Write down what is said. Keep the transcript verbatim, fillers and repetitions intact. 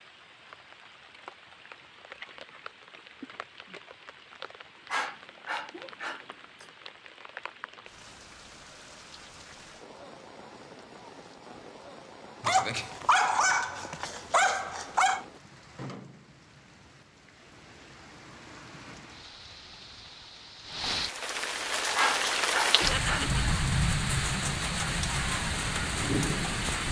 Weg.